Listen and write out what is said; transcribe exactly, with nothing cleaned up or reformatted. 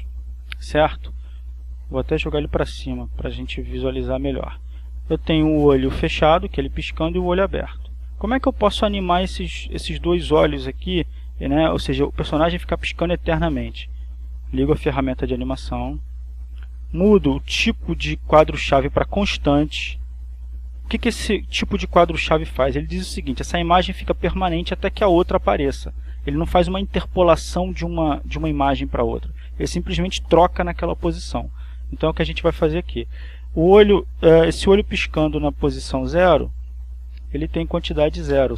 certo? Vou até jogar ele para cima para a gente visualizar melhor. Eu tenho o olho fechado, que ele piscando, e o olho aberto. Como é que eu posso animar esses, esses dois olhos aqui, né? Ou seja, o personagem ficar piscando eternamente? Ligo a ferramenta de animação, mudo o tipo de quadro-chave para constante. O que, que esse tipo de quadro-chave faz? Ele diz o seguinte: essa imagem fica permanente até que a outra apareça. Ele não faz uma interpolação de uma, de uma imagem para outra. Ele simplesmente troca naquela posição. Então é o que a gente vai fazer aqui. O olho, esse olho piscando na posição zero, ele tem quantidade zero.